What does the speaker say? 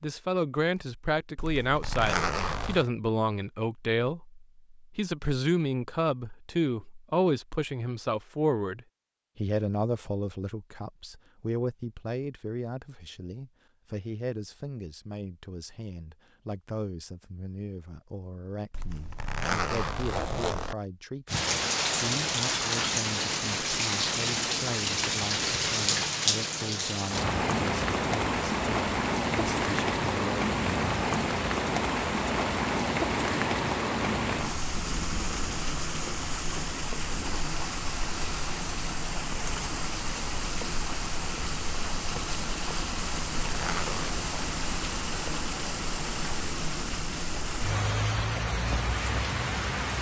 This fellow Grant is practically an outsider. He doesn't belong in Oakdale. He's a presuming cub, too, always pushing himself forward." He had another full of little cups, wherewith he played very artificially, for he had his fingers made to his hand, like those of Minerva or Arachne, and had here cried treacle. Then after a change of conceit, had his slaves at last decided how it pulled down on the face of Grant's head, lest he should go away from them.